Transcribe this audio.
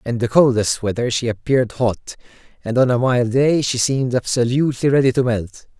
In the coldest weather she appeared hot, and on a mild day she seemed absolutely ready to melt.